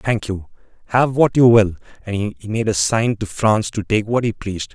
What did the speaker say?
Thank you. Have what you will. And he made a sign to France to take what he preached.